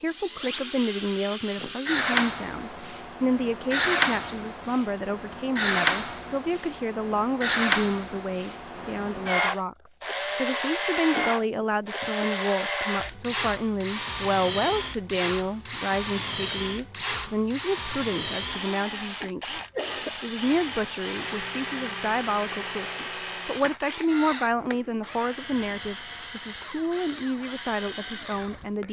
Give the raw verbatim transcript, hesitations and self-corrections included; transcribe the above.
careful click of the knitting needles made a pleasant home sound, and in the occasional snatches of slumber that overcame her mother, Sylvia could hear the long rushing boom of the waves down below the rocks, for the Oyster Bank gully allowed the sullen Wolf to come up so far inland. "Well, well," said Daniel, rising to take leave, with unusual prudence as to the amount of his drink. It was mere butchery, with traces of diabolical cruelty, but what affected me more violently than the horrors of the narrative was his cool and easy recital of his own and the